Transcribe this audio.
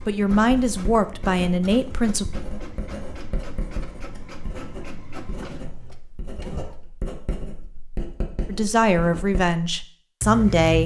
but your mind is warped by an innate principle. Desire of revenge. Someday,